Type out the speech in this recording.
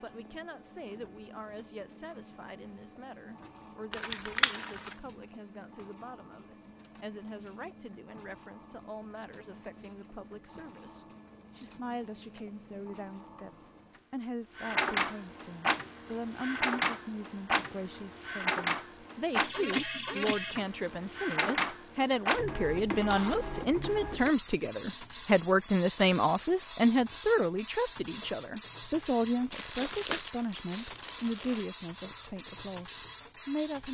But we cannot say that we are as yet satisfied in this matter, or that we believe that the public has got to the bottom of it, as it has a right to do in reference to all matters affecting the public service. She smiled as she came slowly down the steps and held out both hands to him, with an unconscious movement of gracious tenderness. They two, Lord Cantrip and Phineas, had at one period been on most intimate terms together, had worked in the same office, and had thoroughly trusted each other. This audience expressed its astonishment and the dubiousness of faint applause, made of